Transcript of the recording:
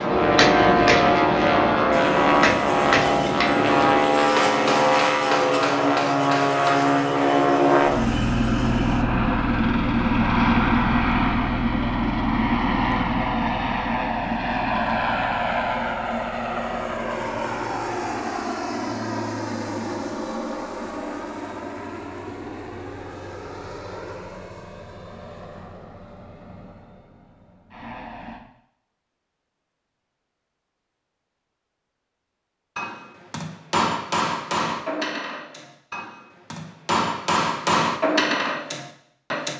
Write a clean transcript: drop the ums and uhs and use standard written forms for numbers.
(no speech)